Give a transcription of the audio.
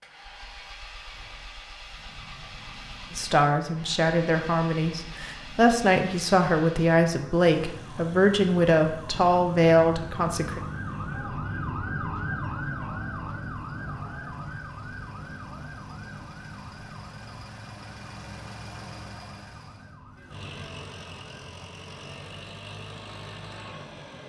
Stars and shouted their harmonies. Last night he saw her with the eyes of Blake, a virgin widow, tall, veiled, consecrated.